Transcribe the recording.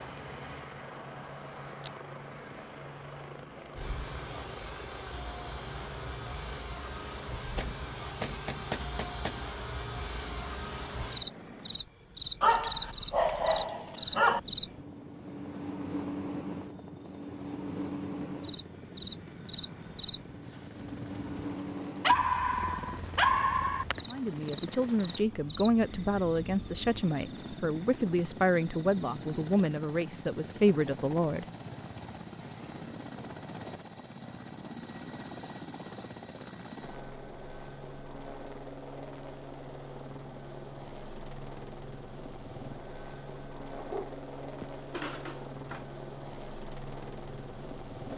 Children of Jacob going out to battle against the Shechemites for wickedly aspiring to wedlock with a woman of a race that was favored of the Lord.